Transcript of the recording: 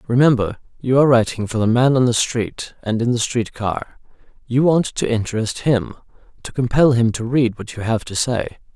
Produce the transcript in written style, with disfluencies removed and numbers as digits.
Remember, you are writing for the man on the street and in the streetcar. You want to interest him, to compel him to read what you have to say.